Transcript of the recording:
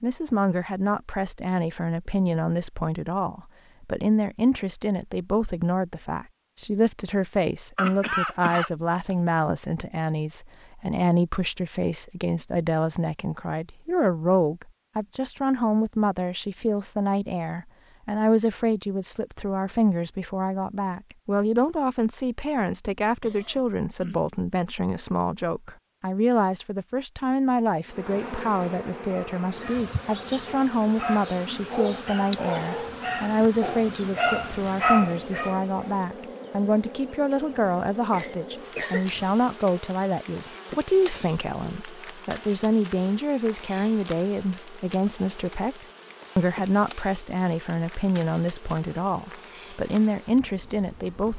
Mrs. Munger had not pressed Annie for an opinion on this point at all, but in their interest in it they both ignored the fact. She lifted her face and looked with eyes of laughing malice into Annie's, and Annie pushed her face against Idella's neck and cried, "You're a rogue!" "I've just run home with Mother. She feels the night air, and I was afraid you would slip through our fingers before I got back." "Well, you don't often see parents take after their children," said Bolton, venturing a small joke. I realized for the first time in my life the great power that the theatre must be. "I've just run home with Mother. She feels the night air, and I was afraid you would slip through our fingers before I got back. I'm going to keep your little girl as a hostage, and you shall not go till I let you." "What do you think, Ellen? That there's any danger of his carrying the day against Mr. Peck?" Munger had not pressed Annie for an opinion on this point at all, but in their interest in it they both